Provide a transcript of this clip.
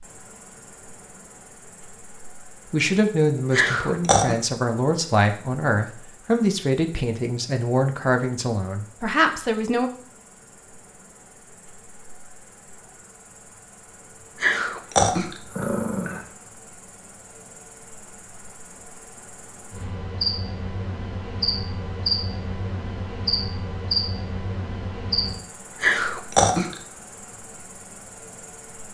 We should have known the most important events of our Lord's life on earth from these faded paintings and worn carvings alone. Perhaps there was no...